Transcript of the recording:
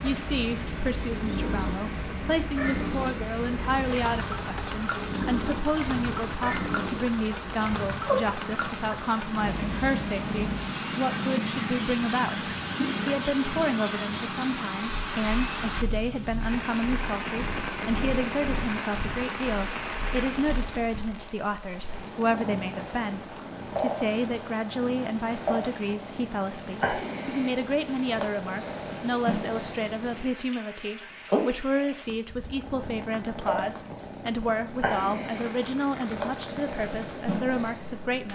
"You see," pursued Mr. Brownlow, "placing this poor girl entirely out of the question, and supposing it were possible to bring these scoundrels to justice without compromising her safety, what good should we bring about?" He had been poring over them for some time, and, as the day had been uncommonly sultry, and he had exerted himself a great deal, it is no disparagement to the authors, whoever they may have been, to say that gradually and by slow degrees he fell asleep. He made a great many other remarks, no less illustrative of his humility, which were received with equal favor and applause, and were, withal, as original and as much to the purpose as the remarks of great